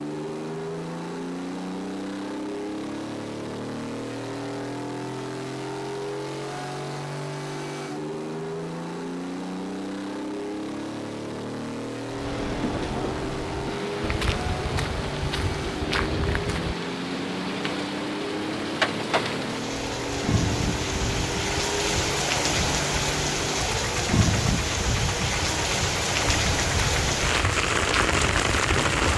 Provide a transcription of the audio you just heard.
(no speech)